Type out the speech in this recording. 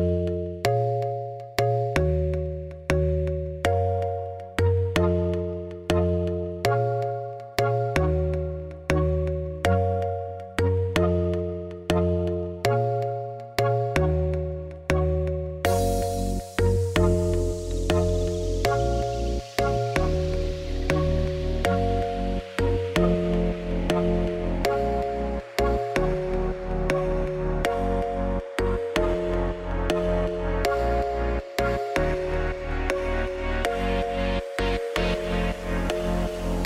(no speech)